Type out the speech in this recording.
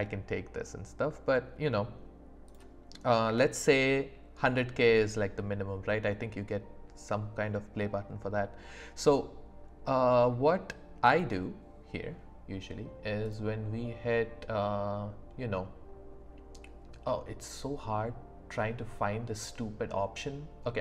I can take this and stuff, but you know, let's say 100K is like the minimum, right? I think you get some kind of play button for that. So what I do here usually is when we hit, you know, oh, it's so hard trying to find the stupid option. Okay,